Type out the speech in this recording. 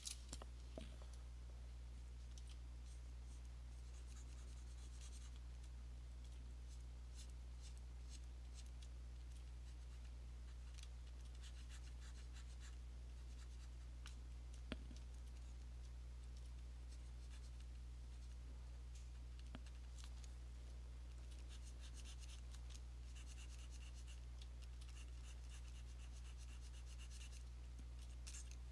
(no speech)